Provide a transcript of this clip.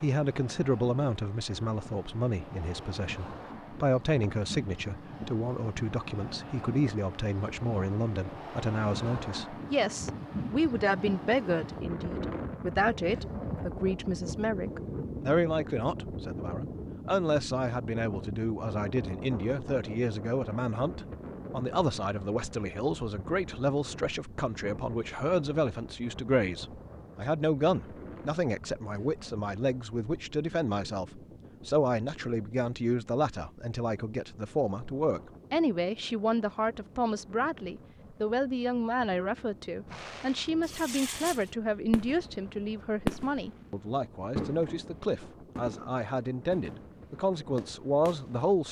He had a considerable amount of Mrs. Mallathorpe's money in his possession. By obtaining her signature to 1 or 2 documents, he could easily obtain much more in London at an hour's notice. Yes, we would have been beggared, indeed, without it, agreed Mrs. Merrick. Very likely not, said the Baron, unless I had been able to do as I did in India 30 years ago at a manhunt. On the other side of the Westerly Hills was a great level stretch of country upon which herds of elephants used to graze. I had no gun, nothing except my wits and my legs with which to defend myself, so I naturally began to use the latter until I could get the former to work. Anyway, she won the heart of Thomas Bradley, the wealthy young man I referred to, and she must have been clever to have induced him to leave her his money. Likewise to notice the cliff, as I had intended. The consequence was the whole